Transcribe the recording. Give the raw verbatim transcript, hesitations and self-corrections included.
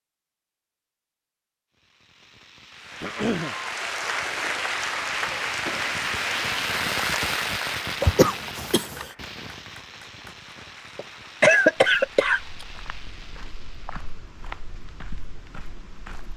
(no speech)